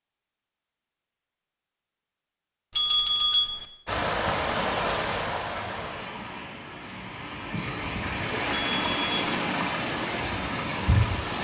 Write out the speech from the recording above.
(no speech)